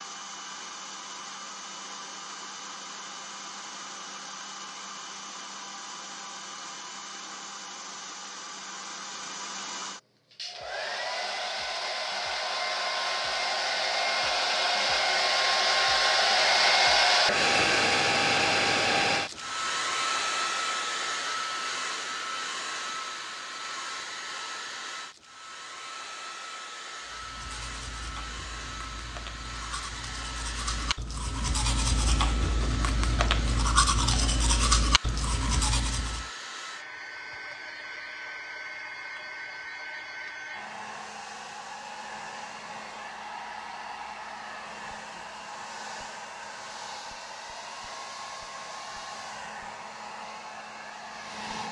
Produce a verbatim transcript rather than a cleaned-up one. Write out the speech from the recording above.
(no speech)